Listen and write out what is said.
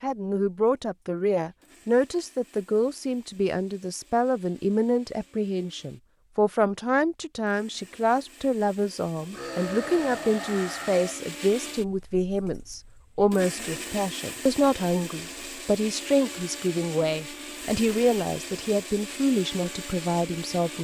Haddon, who brought up the rear, noticed that the girl seemed to be under the spell of an imminent apprehension, for from time to time she clasped her lover's arm, and looking up into his face addressed him with vehemence, almost with passion. He was not hungry, but his strength was giving way, and he realized that he had been foolish not to provide himself